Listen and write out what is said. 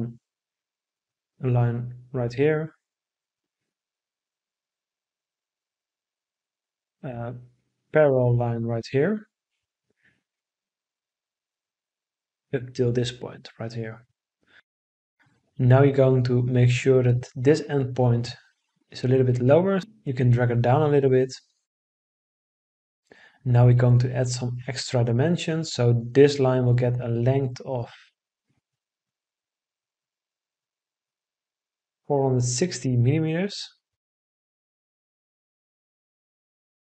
a line right here. Parallel line right here. Up till this point right here. Now you're going to make sure that this endpoint is a little bit lower. You can drag it down a little bit. Now we're going to add some extra dimensions. So this line will get a length of 460 millimeters.